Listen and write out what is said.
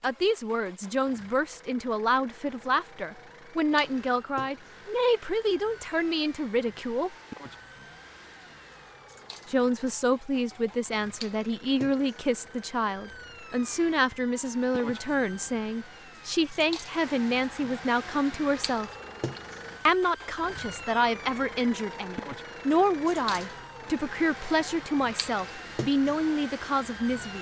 At these words, Jones burst into a loud fit of laughter, when Nightingale cried, "Nay, prithee, don't turn me into ridicule." Jones was so pleased with this answer that he eagerly kissed the child, and soon after Mrs. Miller returned, saying, she thanked heaven Nancy was now come to herself. "I am not conscious that I have ever injured anyone, nor would I, to procure pleasure to myself, be knowingly the cause of misery